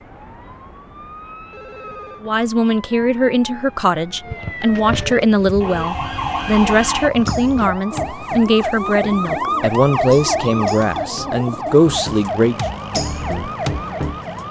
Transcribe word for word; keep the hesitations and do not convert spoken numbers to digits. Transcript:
Wise woman carried her into her cottage and washed her in the little well, then dressed her in clean garments and gave her bread and milk. At one place came grass and ghostly great